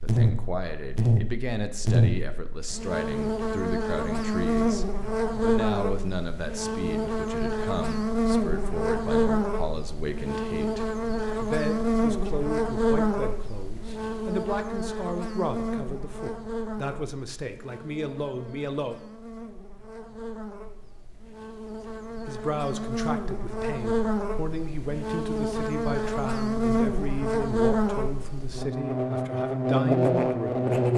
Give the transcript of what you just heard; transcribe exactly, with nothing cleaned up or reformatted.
The thing quieted. It began its steady, effortless striding through the crowding trees, but now with none of that speed with which it had come, spurred forward by Mark Paula's awakened hate. The bed was clothed with white bedclothes, and the black and scarlet rug covered the floor. That was a mistake, like me alone, me alone. His brows contracted with pain. Morning he went into the city by tram, and every evening walked home from the city after having dined in the room.